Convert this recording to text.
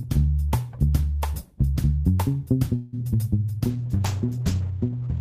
(no speech)